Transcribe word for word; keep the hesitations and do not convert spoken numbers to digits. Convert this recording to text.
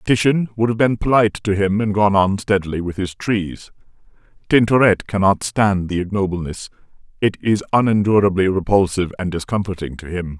Titian would have been polite to him and gone on steadily with his trees. Tintoret cannot stand the ignobleness. It is unendurably repulsive and discomforting to him.